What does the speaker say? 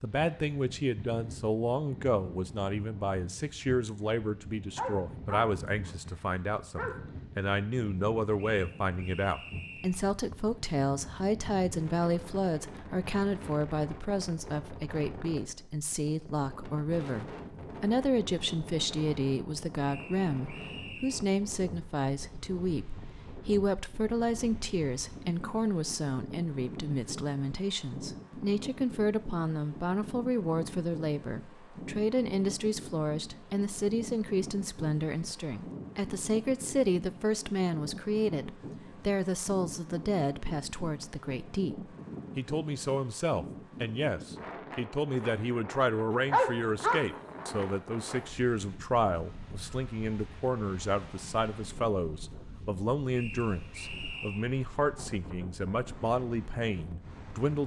The bad thing which he had done so long ago was not even by his 6 years of labor to be destroyed. But I was anxious to find out something, and I knew no other way of finding it out. In Celtic folk tales, high tides and valley floods are accounted for by the presence of a great beast in sea, loch, or river. Another Egyptian fish deity was the god Rem, whose name signifies to weep. He wept fertilizing tears, and corn was sown and reaped amidst lamentations. Nature conferred upon them bountiful rewards for their labor. Trade and industries flourished, and the cities increased in splendor and strength. At the sacred city, the first man was created. There the souls of the dead passed towards the great deep. He told me so himself, and yes, he told me that he would try to arrange for your escape, so that those 6 years of trial, of slinking into corners out of the sight of his fellows, of lonely endurance, of many heart-sinkings and much bodily pain, dwindled